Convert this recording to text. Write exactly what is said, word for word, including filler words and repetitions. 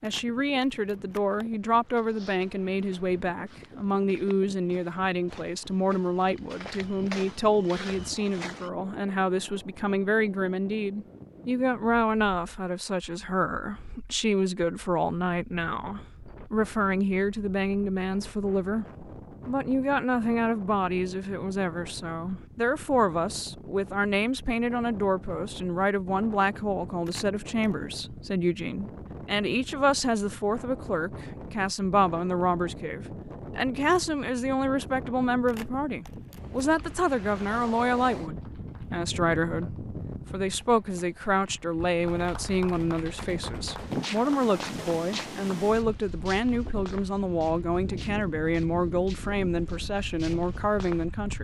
As she re-entered at the door, he dropped over the bank and made his way back, among the ooze and near the hiding place, to Mortimer Lightwood, to whom he told what he had seen of the girl, and how this was becoming very grim indeed. "You got row enough out of such as her. She was good for all night now," referring here to the banging demands for the liver. "But you got nothing out of bodies if it was ever so. There are four of us, with our names painted on a doorpost in right of one black hole called a set of chambers," said Eugene. "And each of us has the fourth of a clerk, Qasim Baba in the robber's cave. And Qasim is the only respectable member of the party." "Was that the t'other governor, or Lawyer Lightwood?" asked Riderhood, for they spoke as they crouched or lay without seeing one another's faces. Mortimer looked at the boy, and the boy looked at the brand new pilgrims on the wall going to Canterbury in more gold frame than procession and more carving than country.